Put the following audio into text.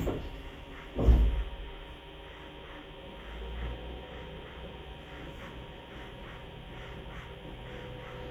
(no speech)